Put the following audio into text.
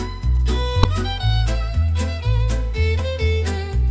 (no speech)